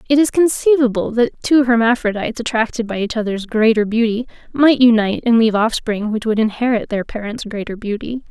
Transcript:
It is conceivable that two hermaphrodites attracted by each other's greater beauty might unite and leave offspring which would inherit their parents' greater beauty.